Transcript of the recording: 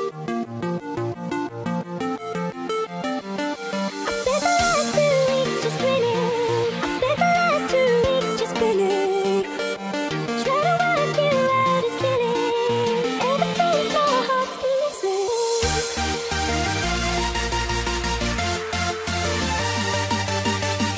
(no speech)